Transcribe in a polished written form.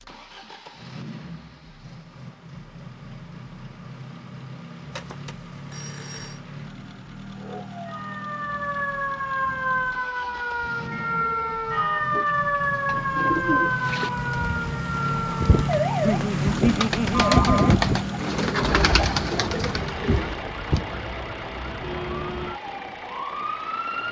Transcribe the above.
(no speech)